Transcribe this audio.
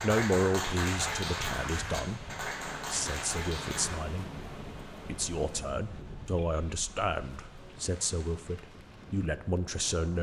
No moral pleas till the plan is done, said Sir Wilfrid, smiling. It's your turn. So I understand, said Sir Wilfrid. You let Montresor know